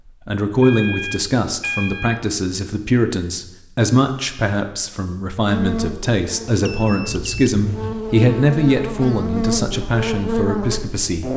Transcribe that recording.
and recoiling with disgust from the practices of the Puritans, as much, perhaps, from refinement of taste as abhorrence of schism, he had never yet fallen into such a passion for episcopacy